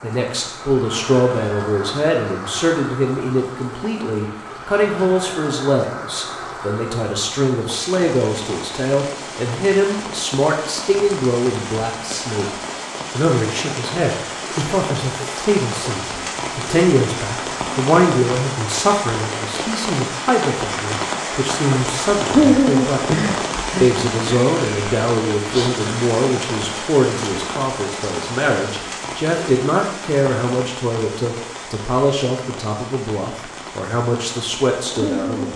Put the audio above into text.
The next pulled a straw bag over his head and inserted him in it completely, cutting holes for his legs. Then they tied a string of sleigh bells to his tail and hit him a smart, stinging blow with black snake. Gregori shook his head. He thought this was a fatal scene. For 10 years back, the wine dealer had been suffering from a species of hypothermia, which seemed suddenly to bring back babes of his own and a dowry of $300 more, which was poured into his coffers by his marriage. Jeff did not care how much toil it took to polish off the top of the bluff, or how much the sweat stood out on the